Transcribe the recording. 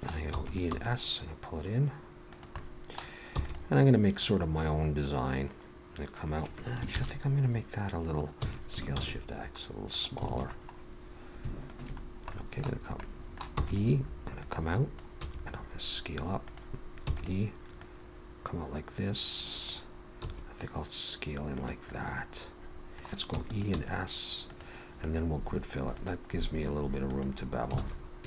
ILE and S and pull it in. And I'm going to make sort of my own design. And come out. Actually, I think I'm going to make that a little scale shift X, a little smaller. Okay, I'm going to come E, I'm going to come out, and I'm going to scale up. E, come out like this. I think I'll scale in like that. Let's go E and S, and then we'll grid fill it. That gives me a little bit of room to bevel.